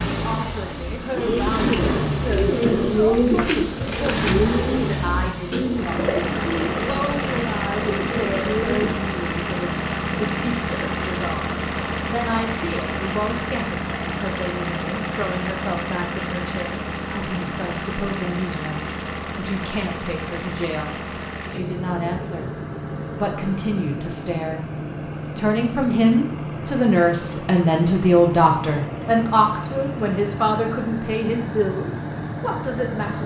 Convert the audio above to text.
Then I fear we won't get it, said Lady Mary, throwing herself back in her chair. Yes, I suppose Amy's right. But you can't take her to jail. She did not answer, but continued to stare, turning from him to the nurse and then to the old doctor. And Oxford, when his father couldn't pay his bills? What does it matter?